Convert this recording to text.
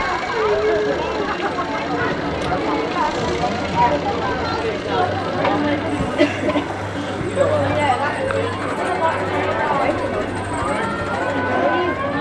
(no speech)